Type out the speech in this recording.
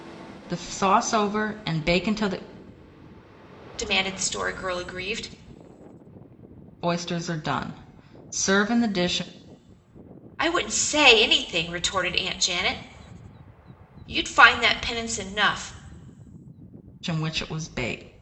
the sauce over and bake until the... demanded the story girl aggrieved. Oysters are done. Serve in the dish. I wouldn't say anything, retorted Aunt Janet. You'd find that penance enough. In which it was baked.